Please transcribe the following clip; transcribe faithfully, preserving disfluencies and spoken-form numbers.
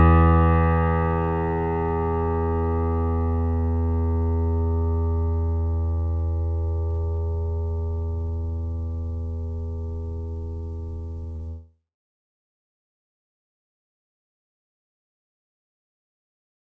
(no speech)